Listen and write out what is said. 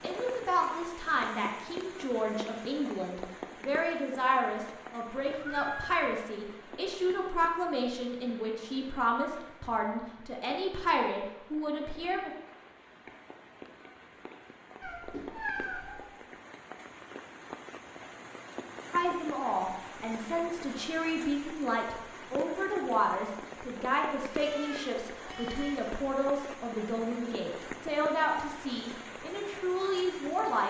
It was about this time that King George of England, very desirous of breaking up piracy, issued a proclamation in which he promised pardon to any pirate who would appear them all, and sends the cheery beacon light over the waters to guide the stately ships between the portals of the Golden Gate, sailed out to sea in a truly warlike